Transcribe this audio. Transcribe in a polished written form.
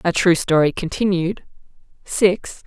A True Story Continued, 6.